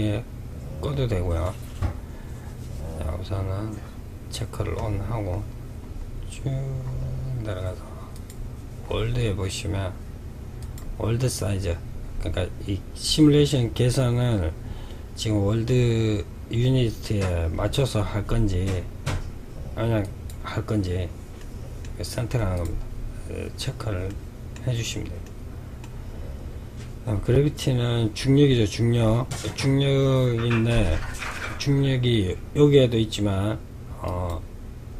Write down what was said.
예, 꺼도 되고요. 자, 우선은 체크를 ON 하고 쭉 내려가서 월드에 보시면 월드 사이즈, 그러니까 이 시뮬레이션 개선을 지금 월드 유니트에 맞춰서 할 건지 그냥 할 건지 선택하는 겁니다. 체크를 해주시면 됩니다. 그래비티는 중력이죠. 중력인데 중력이 여기에도 있지만